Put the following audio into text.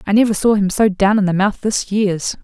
I never saw him so down in the mouth this years.